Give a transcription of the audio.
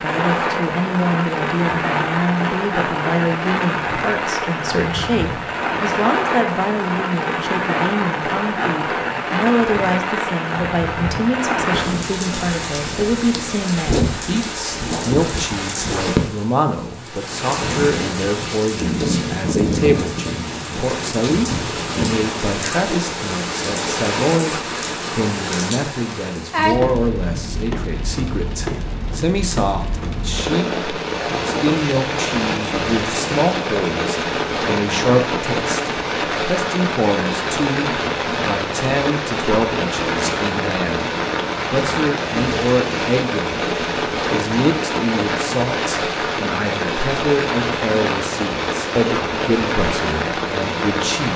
to anyone the idea of an abnormality that the vital unit parts in a certain shape, as long as that vital unit and shape remain in the concrete, now otherwise the same, but by a continued succession of moving particles, it would be the same man. Eats milk cheese like Romano, but softer and therefore used as a table cheese. Port Salut, made by Trappist notes of Savoy, from the method that is more or less a trade secret. Semi-soft, sheep, skim milk cheese with small holes and a sharp taste. Testing forms 2 by 10 to 12 inches in diameter. Butter and/or egg yolk is mixed in with salt and either pepper or caraway seeds. Good butter and good cheese.